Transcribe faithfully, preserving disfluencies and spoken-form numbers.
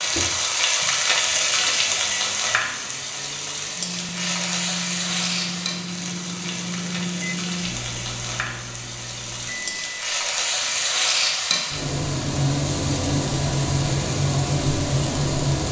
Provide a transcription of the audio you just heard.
(no speech)